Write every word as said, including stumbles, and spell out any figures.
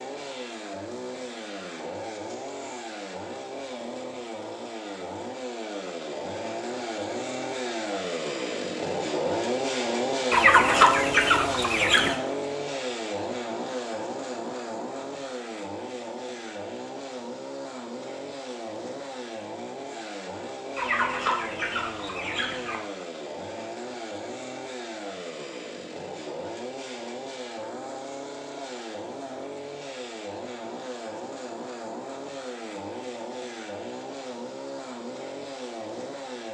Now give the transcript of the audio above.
(no speech)